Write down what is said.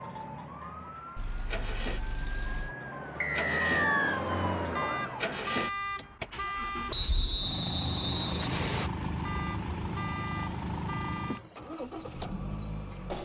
(no speech)